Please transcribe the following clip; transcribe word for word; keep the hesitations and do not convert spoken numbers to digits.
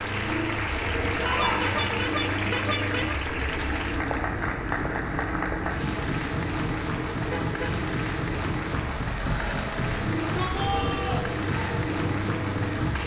(no speech)